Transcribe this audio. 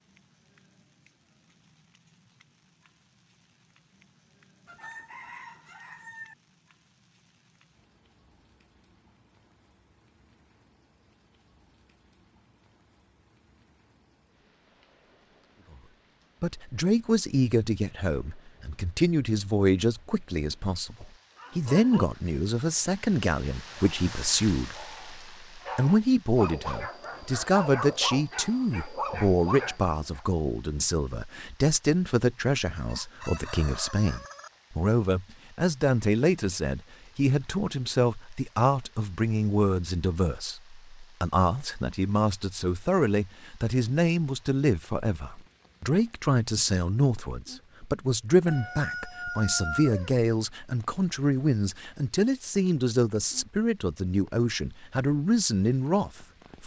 But Drake was eager to get home and continued his voyage as quickly as possible. He then got news of a second galleon, which he pursued, and when he boarded her, discovered that she too bore rich bars of gold and silver, destined for the treasure house of the King of Spain. Moreover, as Dante later said, he had taught himself the art of bringing words into verse, an art that he mastered so thoroughly that his name was to live forever. Drake tried to sail northwards, but was driven back by severe gales and contrary winds until it seemed as though the spirit of the new ocean had arisen in wrath,